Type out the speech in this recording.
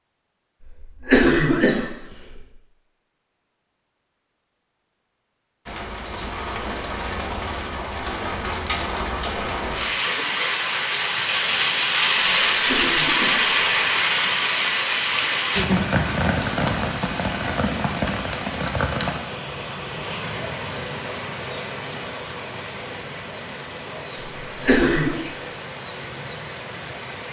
(no speech)